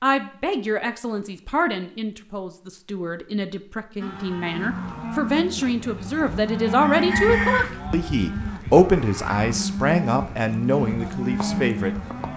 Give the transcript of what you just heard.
"I beg your Excellency's pardon," interposed the steward, in a deprecating manner, "for venturing to observe that it is already 2 o'clock." He opened his eyes, sprang up, and knowing the Caliph's favourite,